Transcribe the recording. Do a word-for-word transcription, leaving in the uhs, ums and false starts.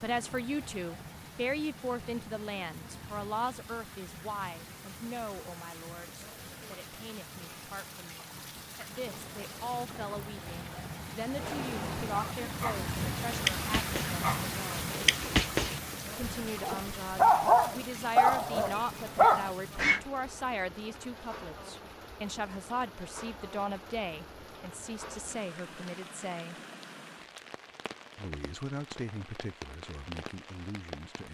But as for you two, fare ye forth into the lands, for Allah's earth is wide, and know, O my lords, that it paineth me to part from you. At this they all fell a-weeping. Then the two youths took off their clothes, and the treasurer asked them to go. Continued Amjad, we desire of thee not but that thou repeat to our sire these two couplets. And Shahrazad perceived the dawn of day, and ceased to say her permitted say. Please, without stating particulars or making allusions to